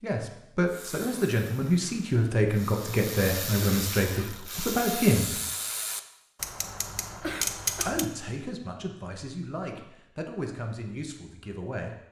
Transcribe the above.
Yes, but so has the gentleman whose seat you have taken got to get there, I remonstrated. What about him? Oh, take as much advice as you like. That always comes in useful to give away.